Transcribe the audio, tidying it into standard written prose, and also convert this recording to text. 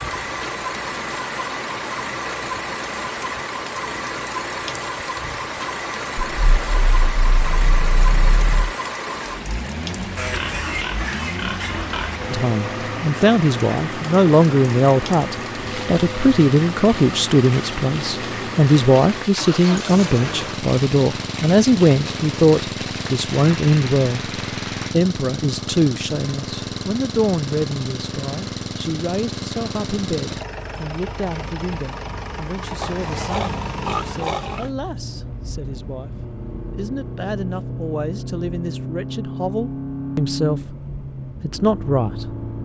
Home and found his wife no longer in the old hut, but a pretty little cottage stood in its place, and his wife was sitting on a bench by the door. And as he went, he thought, "This won't end well. Emperor is too shameless." When the dawn reddened the sky, she raised herself up in bed and looked out of the window, and when she saw the sun, she said, "Alas!" said his wife, "isn't it bad enough always to live in this wretched hovel?" Himself, "It's not right.